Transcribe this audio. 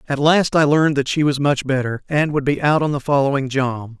At last I learned that she was much better and would be out on the following jom.